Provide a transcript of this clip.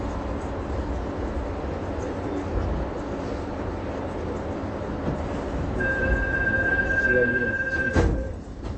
(no speech)